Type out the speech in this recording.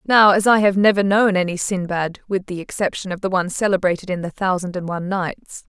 Now, as I have never known any Sinbad, with the exception of the one celebrated in the 1001 Nights,